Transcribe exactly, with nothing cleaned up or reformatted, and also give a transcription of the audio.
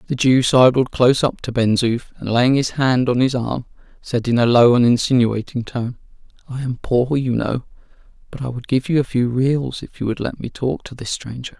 The Jew sidled close up to Ben-Zoof, and laying his hand on his arm, said in a low and insinuating tone, "I am poor, you know, but I would give you a few reals if you would let me talk to this stranger."